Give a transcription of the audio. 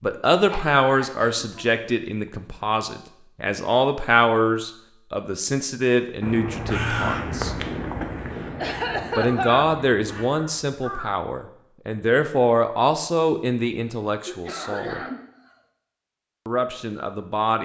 but other powers are subjected in the composite, as all the powers of the sensitive and nutritive parts. But in God there is one simple power, and therefore also in the intellectual soul. Corruption of the body